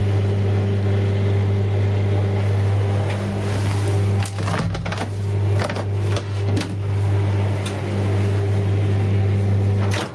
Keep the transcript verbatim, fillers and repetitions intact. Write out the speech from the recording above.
(no speech)